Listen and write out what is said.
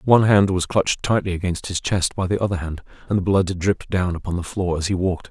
One hand was clutched tightly against his chest by the other hand, and the blood dripped down upon the floor as he walked.